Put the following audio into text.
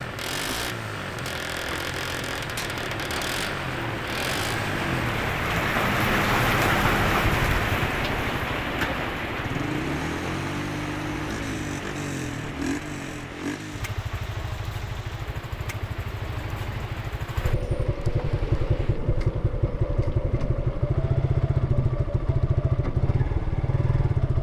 (no speech)